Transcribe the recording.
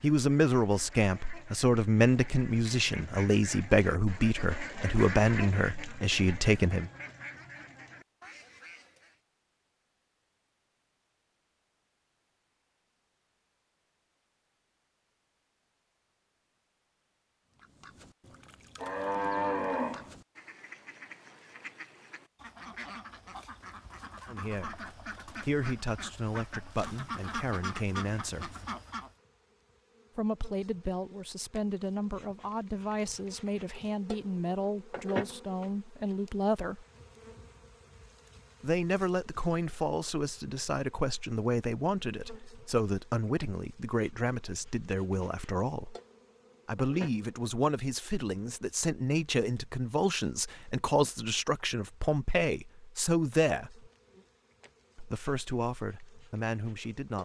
He was a miserable scamp, a sort of mendicant musician, a lazy beggar who beat her, and who abandoned her as she had taken him. Come here. Here he touched an electric button, and Karen came in answer. From a plated belt were suspended a number of odd devices made of hand-beaten metal, drillstone, and loop leather. They never let the coin fall so as to decide a question the way they wanted it, so that, unwittingly, the great dramatist did their will after all. I believe it was one of his fiddlings that sent nature into convulsions and caused the destruction of Pompeii. So there. The first who offered, the man whom she did not